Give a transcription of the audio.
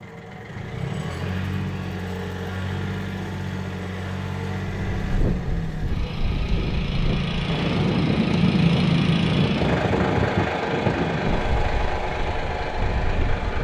(no speech)